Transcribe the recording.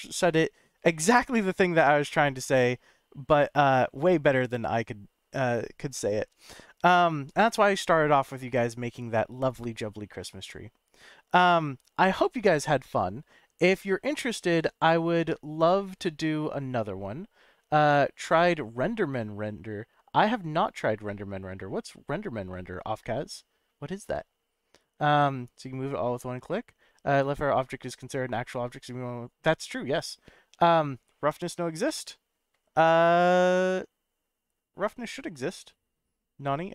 said it exactly the thing that I was trying to say, but way better than I could say it. And that's why I started off with you guys making that lovely jubbly Christmas tree. I hope you guys had fun. If you're interested, I would love to do another one. Tried Renderman Render. I have not tried Renderman Render. What's Renderman Render, Offcaz? What is that? So you can move it all with one click. If our object is considered an actual object, so that's true, yes. Roughness no exist. Roughness should exist. Nani,